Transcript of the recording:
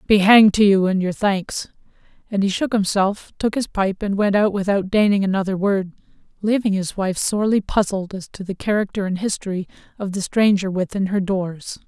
"Be hanged to you and your thanks." And he shook himself, took his pipe, and went out without deigning another word, leaving his wife sorely puzzled as to the character and history of the stranger within her doors.